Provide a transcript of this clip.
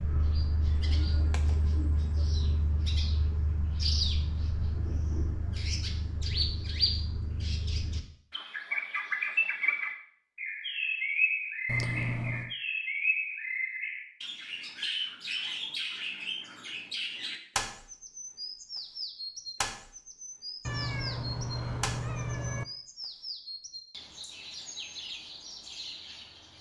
(no speech)